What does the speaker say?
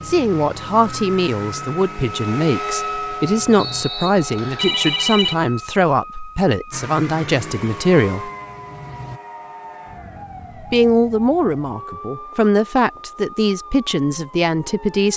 Seeing what hearty meals the wood pigeon makes, it is not surprising that it should sometimes throw up pellets of undigested material. Being all the more remarkable from the fact that these pigeons of the Antipodes